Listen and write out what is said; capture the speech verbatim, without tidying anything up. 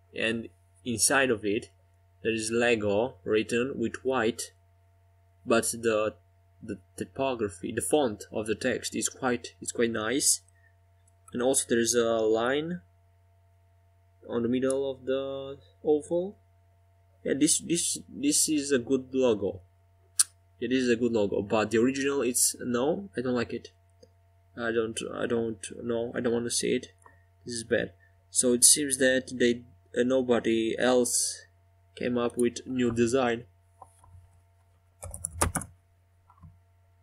and inside of it there is Lego written with white, but the the typography, the font of the text is quite is quite nice. And also there is a line on the middle of the oval. Yeah, this this this is a good logo. Yeah, this is a good logo, but the original, it's no, I don't like it. I don't I don't know. I don't want to see it. This is bad. So it seems that they uh, nobody else came up with new design.